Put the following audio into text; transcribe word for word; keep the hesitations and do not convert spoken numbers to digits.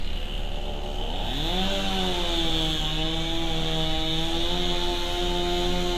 (no speech)